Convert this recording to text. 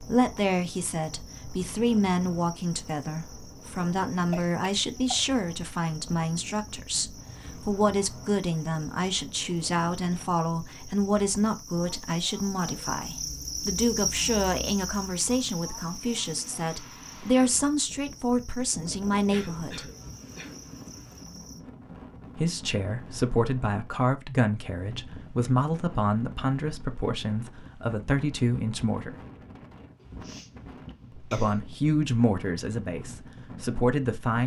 "Let there," he said, "be 3 men walking together. From that number I should be sure to find my instructors. For what is good in them I should choose out and follow, and what is not good I should modify." The Duke of She, in a conversation with Confucius, said, "There are some straightforward persons in my neighborhood." His chair, supported by a carved gun carriage, was modeled upon the ponderous proportions of a 32-inch mortar. Upon huge mortars as a base, supported the fine